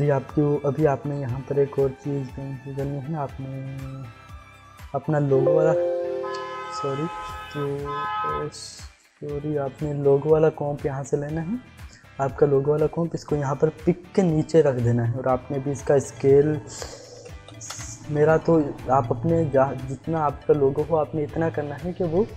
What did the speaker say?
अभी आपने यहाँ पर एक और चीज़ करनी है, आपने अपना लोगो वाला आपने लोगो वाला कॉम्प यहाँ से लेना है। आपका लोगो वाला कॉम्प इसको यहाँ पर पिक के नीचे रख देना है। और आपने भी इसका स्केल, मेरा तो आप अपने जितना आपका लोगो हो आपने इतना करना है कि वो